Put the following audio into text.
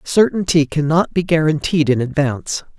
Certainty cannot be guaranteed in advance.